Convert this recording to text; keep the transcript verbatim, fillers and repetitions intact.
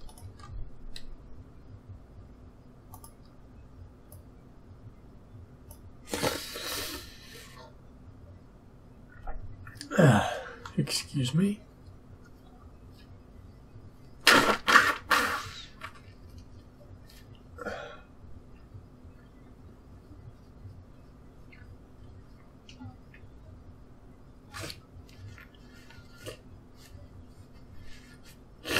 Ah, excuse me.